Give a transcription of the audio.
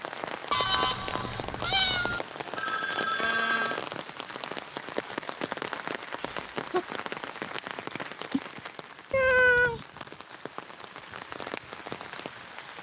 (no speech)